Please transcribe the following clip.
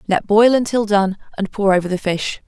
Let boil until done and pour over the fish.